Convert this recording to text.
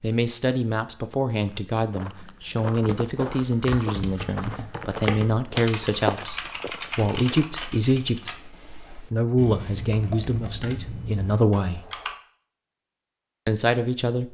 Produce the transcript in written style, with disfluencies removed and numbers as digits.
They may study maps beforehand to guide them, showing any difficulties and dangers in the journey, but they may not carry such helps. While Egypt is Egypt, no ruler has gained wisdom of state in another way. Inside of each other,